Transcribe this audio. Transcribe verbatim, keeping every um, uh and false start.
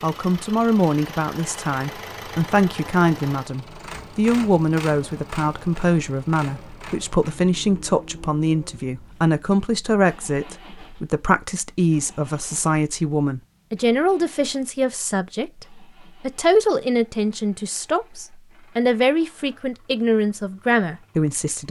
I'll come tomorrow morning about this time, and thank you kindly, madam." The young woman arose with a proud composure of manner, which put the finishing touch upon the interview, and accomplished her exit with the practised ease of a society woman. A general deficiency of subject, a total inattention to stops, and a very frequent ignorance of grammar, who insisted